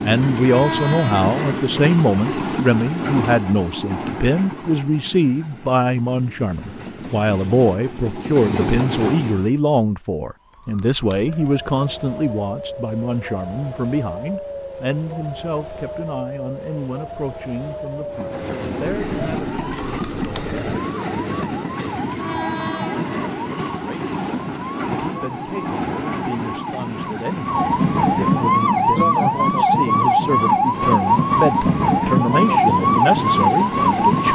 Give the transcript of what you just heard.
And we also know how, at the same moment, Remy, who had no safety pin, was received by Moncharmin, while the boy procured the pin so eagerly longed for. In this way he was constantly watched by Moncharmin from behind, and himself kept an eye on anyone approaching from the front. There you have it. Being astonished at anything, Dick would have been to see his servant return to bedtime, with determination, if necessary, to